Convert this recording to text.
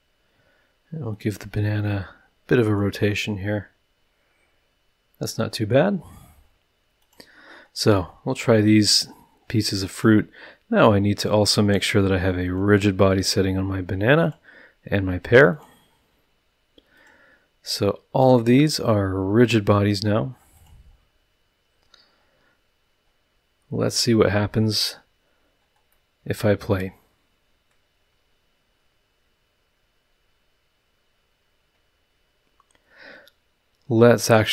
And we'll give the banana a bit of a rotation here. That's not too bad. So we'll try these pieces of fruit. Now I need to also make sure that I have a rigid body setting on my banana and my pear. So all of these are rigid bodies now. Let's see what happens if I play. Let's actually